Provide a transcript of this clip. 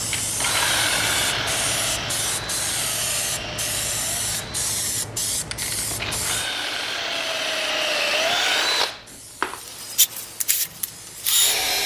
(no speech)